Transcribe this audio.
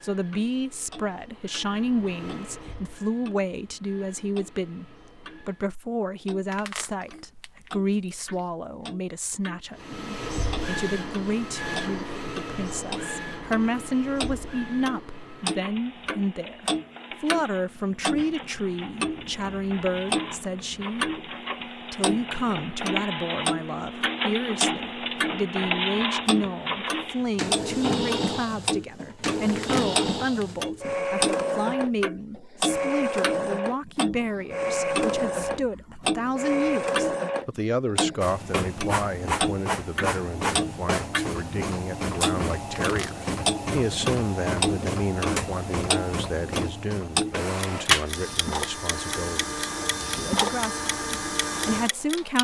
So the bee spread his shining wings and flew away to do as he was bidden. But before he was out of sight, a greedy swallow made a snatch at him, and to the great grief of the princess, her messenger was eaten up then and there. "Flutter from tree to tree, chattering bird," said she, "till you come to Ratibor, my love." Furiously did the enraged gnome fling 2 great clouds together and hurl thunderbolts after the flying maiden, splintering the rocky barriers which had stood 1,000 years. But the others scoffed in reply and pointed to the veterans in the flanks who were digging at the ground like terriers. He assumed then the demeanor of one who knows that he is doomed alone to unwritten responsibilities. He was aggressive and had soon counted